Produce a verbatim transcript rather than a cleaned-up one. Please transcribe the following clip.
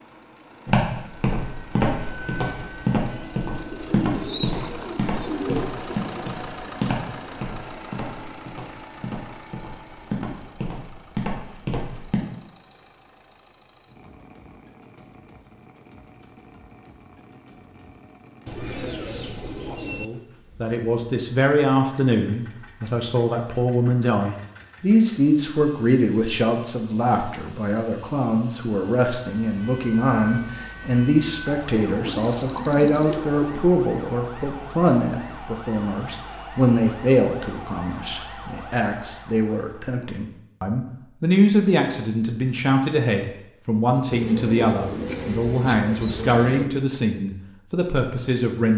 That it was this very afternoon that I saw that poor woman die. These geese were greeted with shouts of laughter by other clowns who were resting and looking on, and these spectators also cried out their approval or poked fun at the performers when they failed to accomplish the acts they were attempting. The news of the accident had been shouted ahead from one team to the other, and all hands were scurrying to the scene for the purposes of rendering